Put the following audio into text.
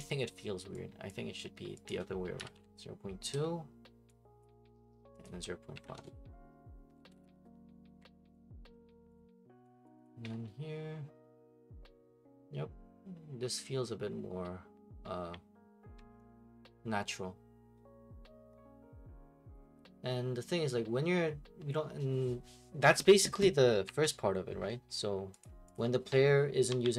think it feels weird. I think it should be the other way around. 0.2 and then 0.5. And then here, yep, this feels a bit more natural. And the thing is, like, when and that's basically the first part of it, right? So when the player isn't using